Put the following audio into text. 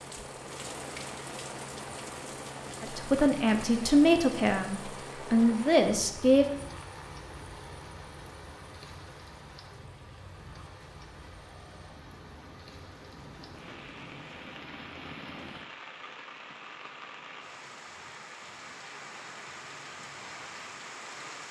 with an empty tomato can, and this gave